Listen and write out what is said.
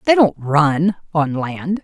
They don't run on land.